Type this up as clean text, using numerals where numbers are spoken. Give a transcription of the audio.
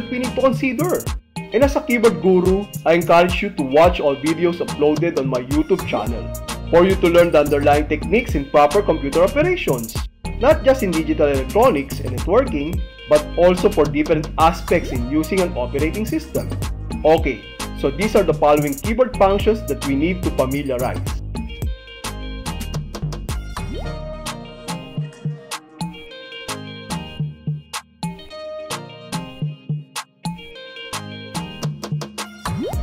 we need to consider. And as a keyboard guru, I encourage you to watch all videos uploaded on my YouTube channel for you to learn the underlying techniques in proper computer operations, not just in digital electronics and networking, but also for different aspects in using an operating system. Okay, so these are the following keyboard functions that we need to familiarize.